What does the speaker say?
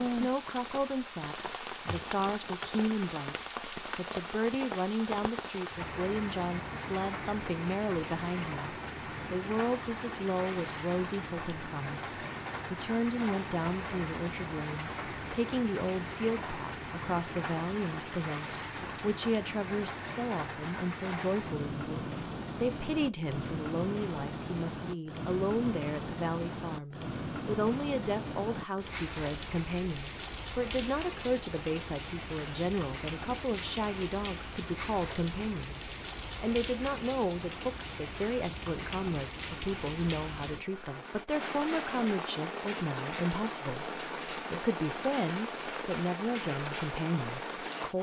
Snow crackled and snapped. The stars were keen and bright. But to Birdie running down the street with William John's sled thumping merrily behind him, the world was aglow with rosy hope and promise. He turned and went down through the orchard road, taking the old field path across the valley and up the hill, which he had traversed so often and so joyfully lately. They pitied him for the lonely life he must lead alone there at the valley farm, with only a deaf old housekeeper as a companion. For it did not occur to the Bayside people in general that a couple of shaggy dogs could be called companions, and they did not know that books make very excellent comrades for people who know how to treat them. But their former comradeship was now impossible. They could be friends, but never again companions.